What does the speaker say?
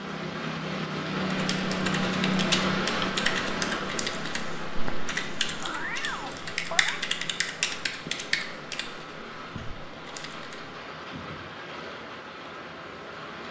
(no speech)